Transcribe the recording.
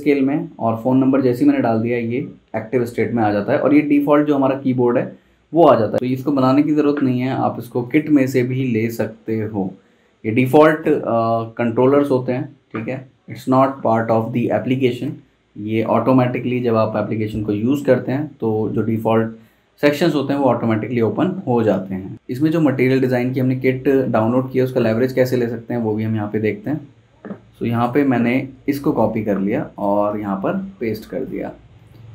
Scale में, और phone number जैसे मैंने डाल दिया ये एक्टिव स्टेट में आ जाता है और ये डिफ़ॉल्ट जो हमारा कीबोर्ड है वो आ जाता है। तो इसको बनाने की ज़रूरत नहीं है, आप इसको किट में से भी ले सकते हो। ये डिफ़ॉल्ट कंट्रोलर्स होते हैं, ठीक है, it's not part of the application. ये ऑटोमेटिकली जब आप एप्लीकेशन को यूज़ करते हैं तो जो डिफ़ॉल्ट सेक्शंस होते हैं वो ऑटोमेटिकली ओपन हो जाते हैं। इसमें जो मटेरियल डिज़ाइन की हमने किट डाउनलोड किया उसका लेवरेज कैसे ले सकते हैं वो भी हम यहाँ पे देखते हैं। तो यहाँ पे मैंने इसको कॉपी कर लिया और यहाँ पर पेस्ट कर दिया।